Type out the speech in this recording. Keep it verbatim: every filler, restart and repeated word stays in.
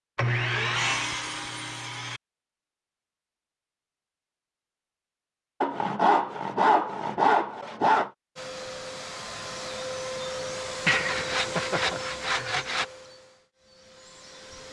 (no speech)